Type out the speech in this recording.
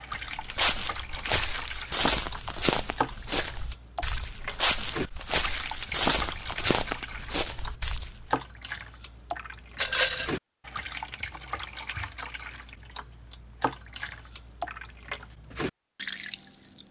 (no speech)